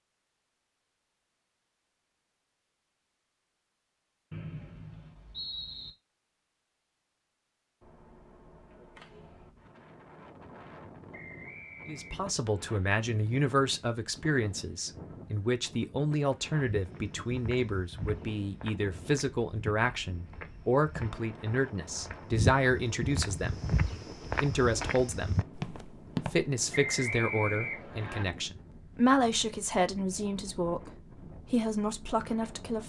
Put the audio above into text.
It is possible to imagine a universe of experiences in which the only alternative between neighbors would be either physical interaction or complete inertness. Desire introduces them. Interest holds them. Fitness fixes their order and connection. Mallow shook his head and resumed his walk. He has not pluck enough to kill a